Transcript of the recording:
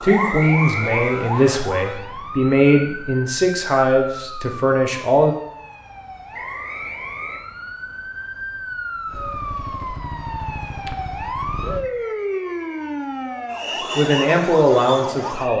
2 queens may, in this way, be made in 6 hives to furnish all. With an ample allowance of pollen.